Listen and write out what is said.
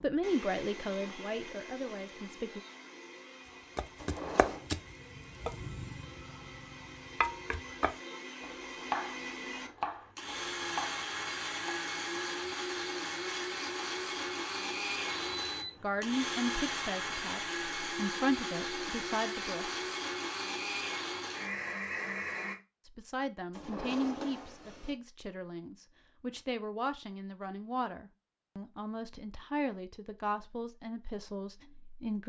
but many brightly colored white or otherwise conspicuous. Gardens and pigsties attached in front of it beside the brook. Beside them containing heaps of pigs' chitterlings, which they were washing in the running water. Almost entirely to the Gospels and Epistles in Greek.